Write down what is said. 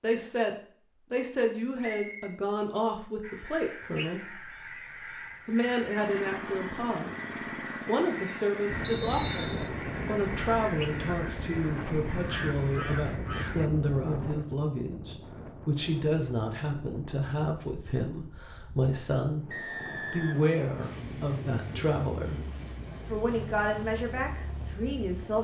They said you had gone off with the plate, Colonel." The man added after a pause, "One of the servants is off already." "When a traveler talks to you perpetually about the splendor of his luggage, which he does not happen to have with him, my son, beware of that traveler." For when he got his measure back, 3 new silver